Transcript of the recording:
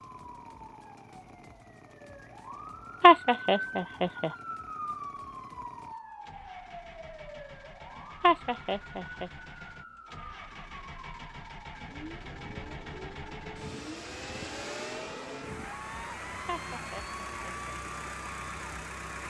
(no speech)